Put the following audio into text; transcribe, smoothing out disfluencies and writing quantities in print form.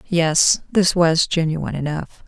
Yes, this was genuine enough.